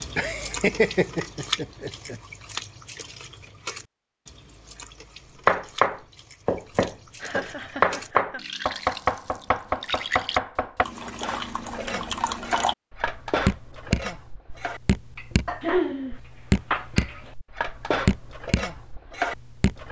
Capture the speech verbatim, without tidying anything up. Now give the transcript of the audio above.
(no speech)